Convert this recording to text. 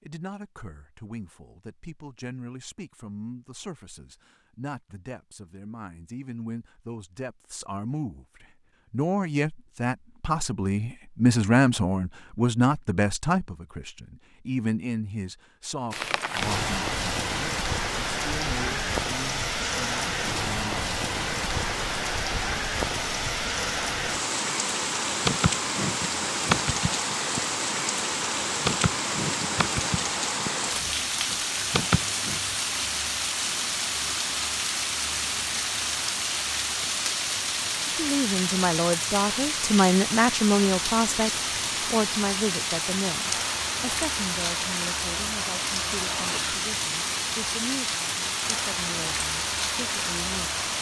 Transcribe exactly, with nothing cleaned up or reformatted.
It did not occur to Wingfold that people generally speak from the surfaces, not the depths of their minds, even when those depths are moved, nor yet that possibly Missus Ramshorn was not the best type of a Christian, even in his soft walking. Allusion to my lord's daughter, to my matrimonial prospects, or to my visits at the mill. A second door communicating as I completed some exposition with the new partner who suddenly opened, secretly removed.